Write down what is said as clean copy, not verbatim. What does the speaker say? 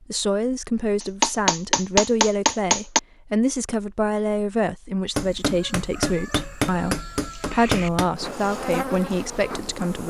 The soil is composed of sand and red or yellow clay, and this is covered by a layer of earth in which the vegetation takes root. How Paganel asked Thalcave when he expected to come to